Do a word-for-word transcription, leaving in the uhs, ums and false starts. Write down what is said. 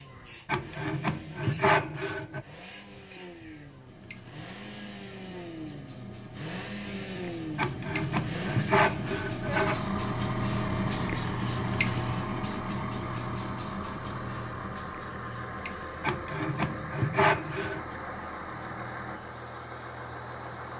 (no speech)